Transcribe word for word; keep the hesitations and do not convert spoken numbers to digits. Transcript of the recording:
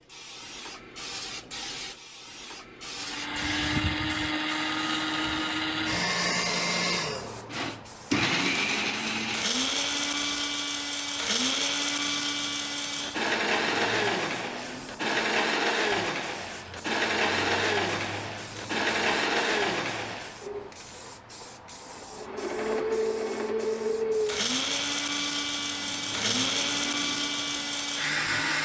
(no speech)